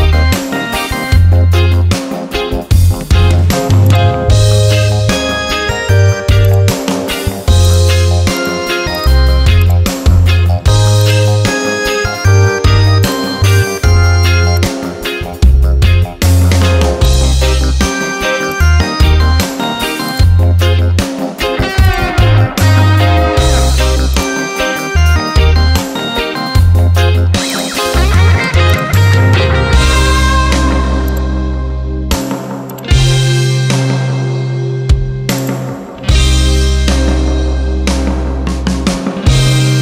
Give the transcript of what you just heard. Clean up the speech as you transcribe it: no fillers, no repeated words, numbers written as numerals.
(no speech)